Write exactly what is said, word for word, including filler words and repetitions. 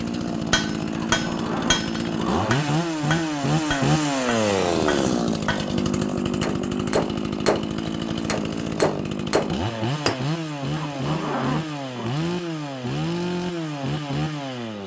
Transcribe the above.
(no speech)